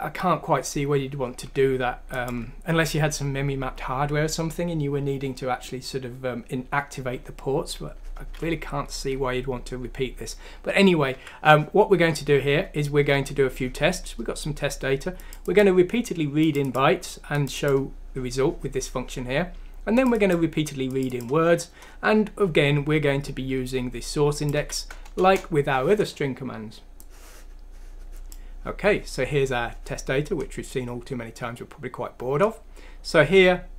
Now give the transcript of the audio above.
I can't quite see where you'd want to do that unless you had some memory mapped hardware or something and you were needing to actually sort of activate the ports, but I really can't see why you'd want to repeat this. But anyway, what we're going to do here is we're going to do a few tests. We've got some test data. We're going to repeatedly read in bytes and show the result with this function here. And then we're going to repeatedly read in words. And again, we're going to be using the source index like with our other string commands. Okay, so here's our test data, which we've seen all too many times, we're probably quite bored of. So here